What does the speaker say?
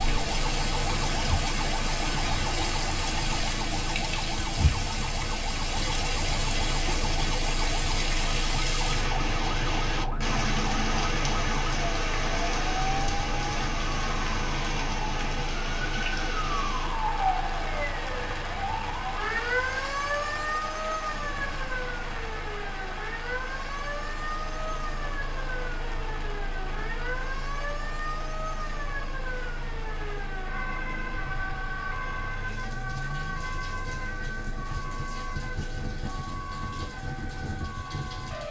(no speech)